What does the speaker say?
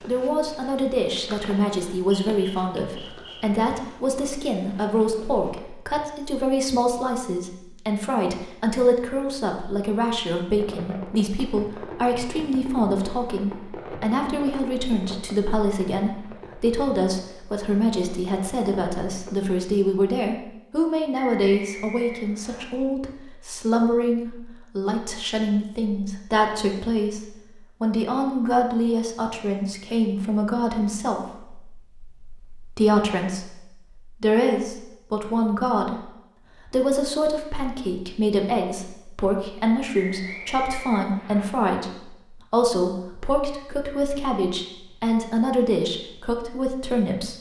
There was another dish that Her Majesty was very fond of, and that was the skin of roast pork, cut into very small slices and fried until it curls up like a rasher of bacon. These people are extremely fond of talking, and after we had returned to the palace again, they told us what Her Majesty had said about us the first day we were there. Who may nowadays awaken such old, slumbering, light-shedding things? That took place when the ungodliest utterance came from a god himself. The utterance, "There is but one God." There was a sort of pancake made of eggs, pork and mushrooms chopped fine and fried. Also, pork cooked with cabbage, and another dish cooked with turnips.